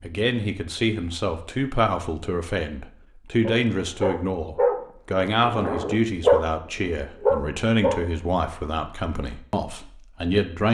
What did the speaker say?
Again he could see himself too powerful to offend, too dangerous to ignore, going out on his duties without cheer, and returning to his wife without company. And yet